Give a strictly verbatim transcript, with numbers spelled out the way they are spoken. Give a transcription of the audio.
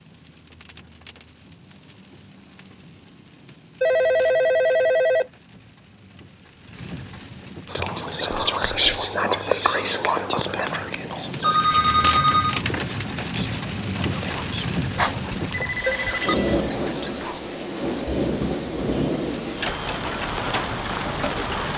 (no speech)